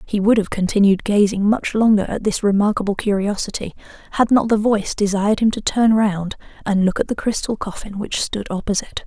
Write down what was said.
He would have continued gazing much longer at this remarkable curiosity, had not the voice desired him to turn round and look at the crystal coffin which stood opposite.